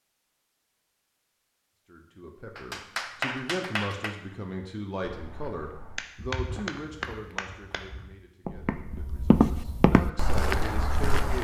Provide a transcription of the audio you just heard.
To a pepper to prevent the mustards becoming too light in color, though too rich colored mustards may be mated together with good results. Not excited, it is carefully